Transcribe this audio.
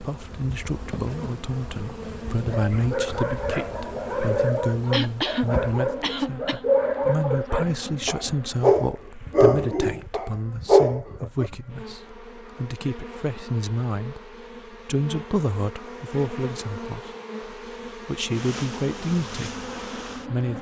puffed indestructible automaton bred by nature to be kicked, letting go wrong, making Mango piously shuts himself up to meditate upon the sin of wickedness, and to keep it fresh in his mind, joins a brotherhood of awful examples, which yield him great dignity. Many